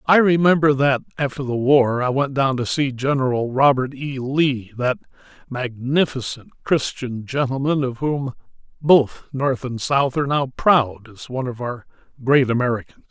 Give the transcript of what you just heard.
I remember that after the war, I went down to see General Robert E. Lee, that magnificent Christian gentleman of whom both North and South are now proud as one of our great Americans.